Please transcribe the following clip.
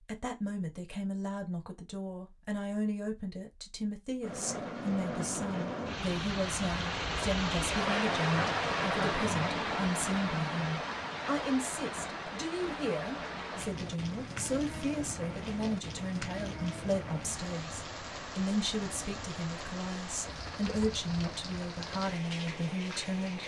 At that moment there came a loud knock at the door, and I only opened it to Timotheus, the neighbour's son. There he was now, standing thus behind the giant, and for the present unseen by him. "I insist. Do you hear?" said the general, so fiercely that the manager turned pale and fled upstairs. And then she would speak to him of Callias, and urge him not to be over hard on her when he returned,